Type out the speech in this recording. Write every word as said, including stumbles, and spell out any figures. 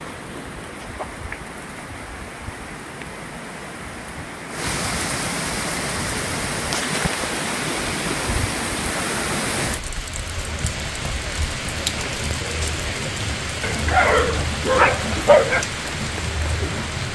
Right.